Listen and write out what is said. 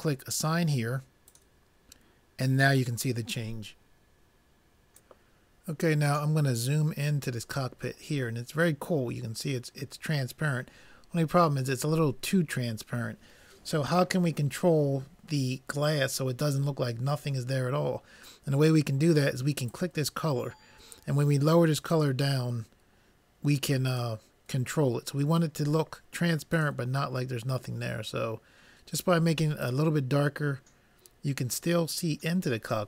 click assign here, and now you can see the change. Okay, now I'm going to zoom into this cockpit here, and it's very cool. You can see it's transparent. Only problem is it's a little too transparent. So how can we control the glass so it doesn't look like nothing is there at all? And the way we can do that is we can click this color, and when we lower this color down, we can control it. So we want it to look transparent but not like there's nothing there. So just by making it a little bit darker, you can still see into the cockpit.